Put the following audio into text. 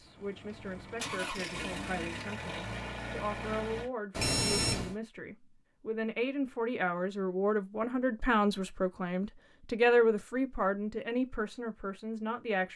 which Mr. Inspector appeared to take highly sensible, to offer a reward for the solution of the mystery. Within 8 and 40 hours, a reward of £100 was proclaimed, together with a free pardon to any person or persons not the actual